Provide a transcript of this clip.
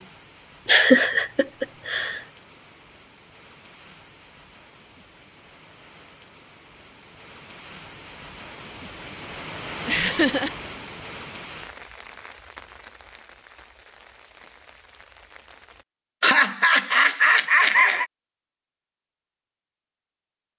(no speech)